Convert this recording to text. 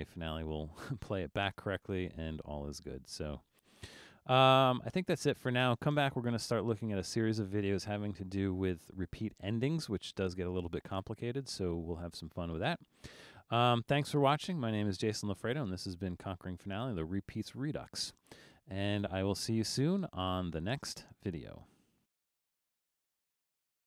finale will play it back correctly, and all is good. So I think that's it for now. Come back. We're going to start looking at a series of videos having to do with repeat endings, which does get a little bit complicated, so we'll have some fun with that. Thanks for watching. My name is Jason Lafredo, and this has been Conquering Finale, the Repeats Redux. And I will see you soon on the next video.